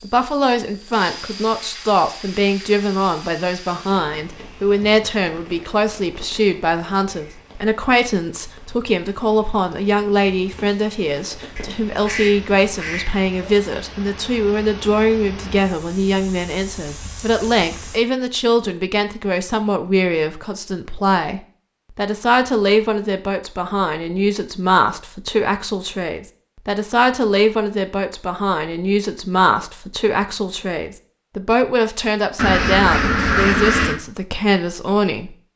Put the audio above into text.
The buffaloes in front could not stop from being driven on by those behind, who in their turn would be closely pursued by the hunters. An acquaintance took him to call upon a young lady friend of his, to whom Elsie Grayson was paying a visit, and the two were in the drawing room together when the young men entered. But at length even the children began to grow somewhat weary of constant play. They decided to leave one of their boats behind and use its mast for two axle trees. The boat would have turned upside down but for the resistance of the canvas awning.